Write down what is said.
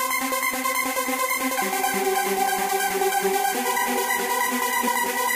(no speech)